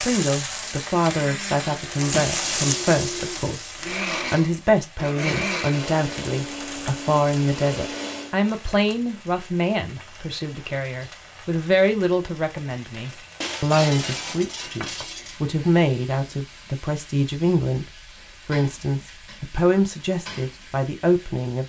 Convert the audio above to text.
Pringle, the father of South African birds, comes first, of course, and his best poem is, undoubtedly, Afar in the Desert. "I'm a plain, rough man," pursued the carrier, "with very little to recommend me. Lions of Fleet Street would have made out of The Prestige of England, for instance, a poem suggested by the opening of